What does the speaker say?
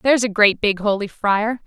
There's a great big holy friar.